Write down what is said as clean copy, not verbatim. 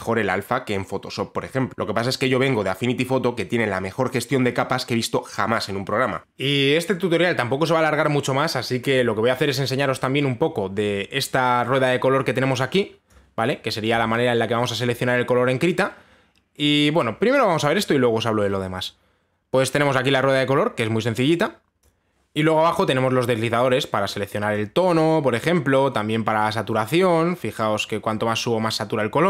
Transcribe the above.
mejor el alfa que en Photoshop, por ejemplo. Lo que pasa es que yo vengo de Affinity Photo, que tiene la mejor gestión de capas que he visto jamás en un programa. Y este tutorial tampoco se va a alargar mucho más, así que lo que voy a hacer es enseñaros también un poco de esta rueda de color que tenemos aquí, ¿vale? Que sería la manera en la que vamos a seleccionar el color en Krita. Y bueno, primero vamos a ver esto y luego os hablo de lo demás. Pues tenemos aquí la rueda de color, que es muy sencillita. Y luego abajo tenemos los deslizadores para seleccionar el tono, por ejemplo, también para la saturación. Fijaos que cuanto más subo, más satura el color.